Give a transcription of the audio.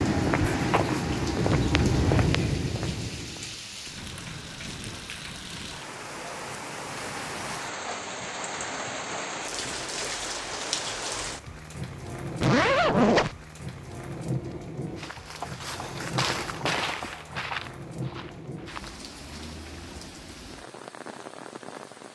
(no speech)